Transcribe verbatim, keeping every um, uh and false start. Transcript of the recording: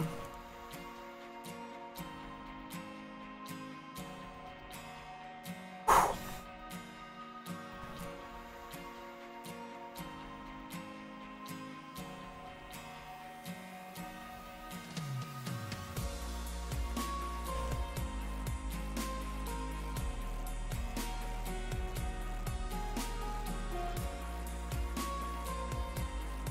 (no speech)